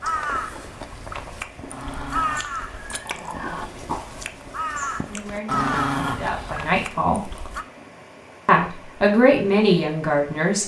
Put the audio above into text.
We're not up for nightfall. A great many young gardeners